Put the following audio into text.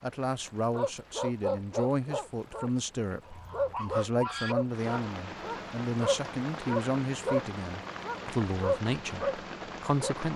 At last Raoul succeeded in drawing his foot from the stirrup and his leg from under the animal, and in a second he was on his feet again. The law of nature. Consequently,